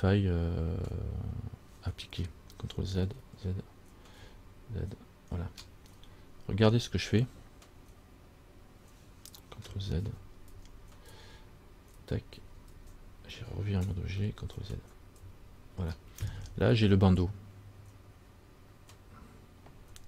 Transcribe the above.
faille appliquer. CTRL Z, Z, Z, voilà. Regardez ce que je fais. CTRL Z. Tac. J'ai revu en mode objet, CTRL Z. Voilà. Là j'ai le bandeau.